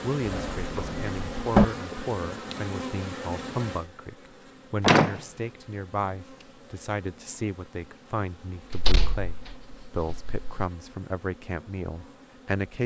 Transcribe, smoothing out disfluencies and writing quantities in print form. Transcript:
Williams Creek was panning poorer and poorer and was being called Humbug Creek, when miners staked near by decided to see what they could find beneath the blue clay. Bills picked crumbs from every camp meal, and occasionally